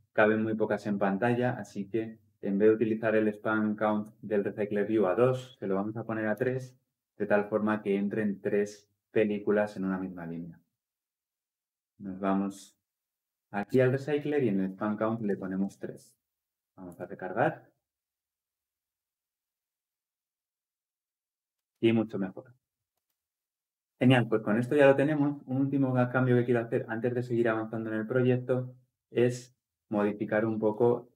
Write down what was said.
caben muy pocas en pantalla, así que en vez de utilizar el span count del Recycler View a 2, se lo vamos a poner a 3, de tal forma que entren 3 películas en una misma línea. Nos vamos aquí al Recycler y en el span count le ponemos 3. Vamos a recargar. Y mucho mejor. Genial, pues con esto ya lo tenemos. Un último cambio que quiero hacer antes de seguir avanzando en el proyecto es modificar un poco